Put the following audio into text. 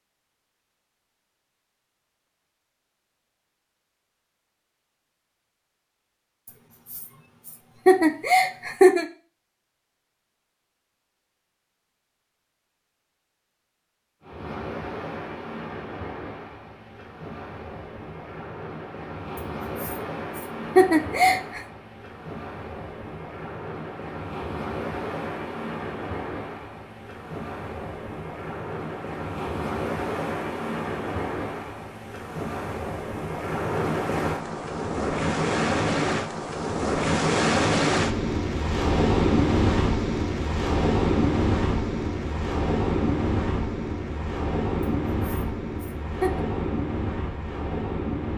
(no speech)